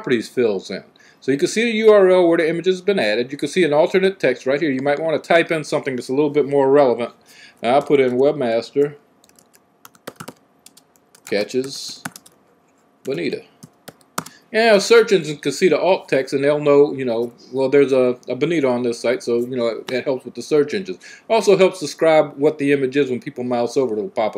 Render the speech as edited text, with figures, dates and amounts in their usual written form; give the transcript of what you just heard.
properties fills in. So you can see the URL where the image has been added. You can see an alternate text right here. You might want to type in something that's a little bit more relevant. Now I'll put in Webmaster catches bonita. And search engine can see the alt text and they'll know, you know, well, there's a bonita on this site, so, you know, that helps with the search engines. Also helps describe what the image is when people mouse over, it'll pop up.